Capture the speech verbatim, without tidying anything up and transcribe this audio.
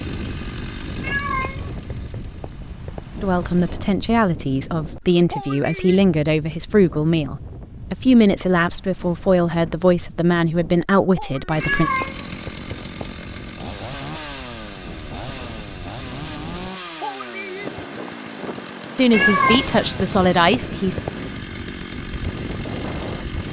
welcome the potentialities of the interview as he lingered over his frugal meal. A few minutes elapsed before Foyle heard the voice of the man who had been outwitted by the prince. As soon as his feet touched the solid ice, he